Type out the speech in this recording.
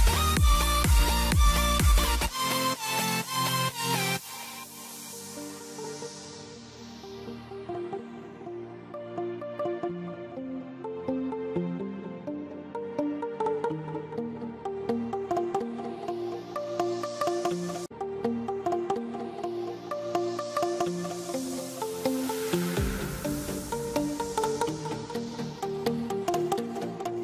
(no speech)